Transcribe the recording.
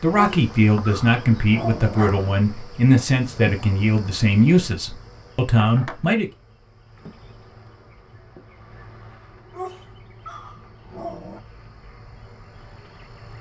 The rocky field does not compete with the fertile one in the sense that it can yield the same uses. Town might